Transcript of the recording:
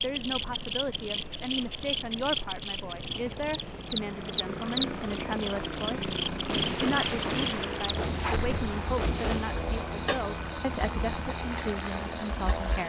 There is no possibility of any mistake on your part, my boy, is there? Demanded the gentleman in a tremulous voice. Do not deceive me by awakening hopes that are not to be fulfilled. At the desperate conclusion, consulting Harry.